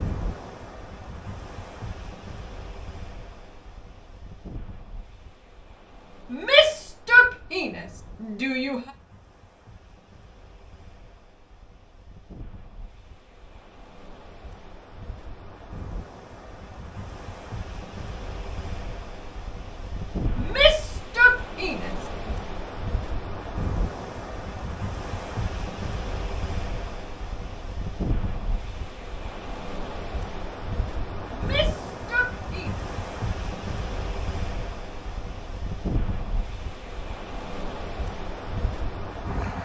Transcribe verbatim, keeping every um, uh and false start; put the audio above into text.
Mister Penis, do you have... Mister Penis. Mister Penis.